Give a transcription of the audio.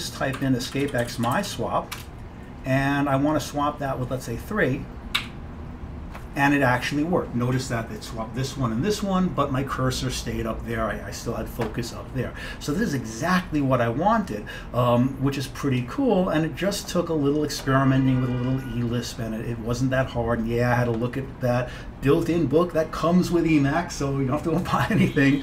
type in escape-x my swap, and I want to swap that with, let's say, 3, and it actually worked. Notice that it swapped this one and this one, but my cursor stayed up there. I still had focus up there. So this is exactly what I wanted, which is pretty cool, and it just took a little experimenting with a little eLisp, and it wasn't that hard. And yeah, I had to look at that built-in book that comes with Emacs, so you don't have to go buy anything.